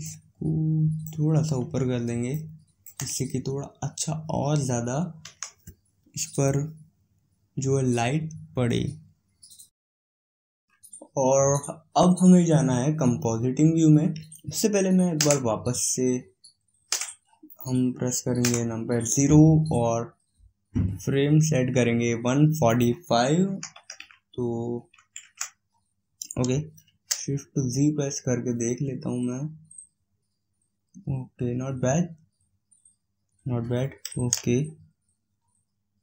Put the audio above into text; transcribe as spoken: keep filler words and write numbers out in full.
इसको थोड़ा सा ऊपर कर देंगे जिससे कि थोड़ा अच्छा और ज़्यादा इस पर जो है लाइट पड़े। और अब हमें जाना है कंपोजिटिंग व्यू में। इससे पहले मैं एक बार वापस से हम प्रेस करेंगे नंबर ज़ीरो और फ्रेम सेट करेंगे वन फोर्टी फाइव। तो ओके, शिफ्ट जी प्रेस करके देख लेता हूँ मैं। Okay, not bad not bad okay.